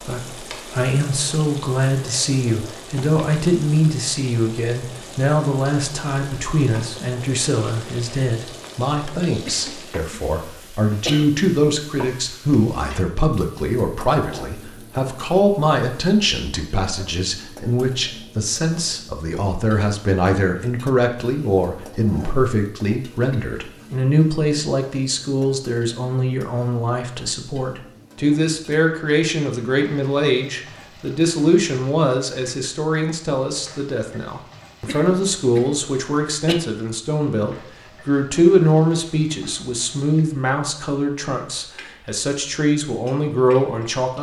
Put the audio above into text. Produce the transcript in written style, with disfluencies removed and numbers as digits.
But I am so glad to see you, and though I didn't mean to see you again, now the last tie between us and Drusilla is dead. My thanks, therefore, are due to those critics who, either publicly or privately, have called my attention to passages in which the sense of the author has been either incorrectly or imperfectly rendered. In a new place like these schools, there is only your own life to support. To this fair creation of the Great Middle Age, the dissolution was, as historians tell us, the death knell. In front of the schools, which were extensive and stone-built, grew 2 enormous beeches with smooth mouse-colored trunks, as such trees will only grow on chalk